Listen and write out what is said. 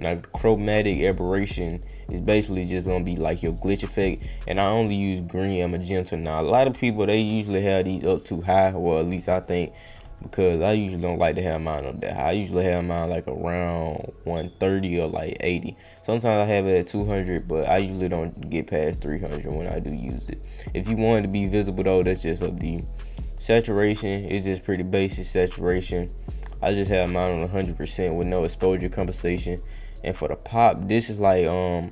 Now, chromatic aberration is basically just gonna be like your glitch effect, and I only use green and magenta. Now, a lot of people, they usually have these up too high, or at least I think, because I usually don't like to have mine up that high. I usually have mine like around 130 or like 80. Sometimes I have it at 200, but I usually don't get past 300 when I do use it. If you want it to be visible though, that's just up to you. Saturation is just pretty basic saturation. I just have mine on 100% with no exposure compensation. And for the pop, this is like